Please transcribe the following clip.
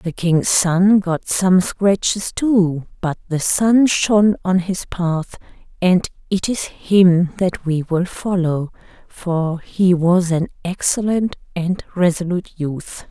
The king's son got some scratches too, but the sun shone on his path, and it is him that we will follow, for he was an excellent and resolute youth.